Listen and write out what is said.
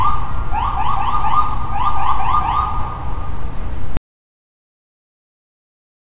(no speech)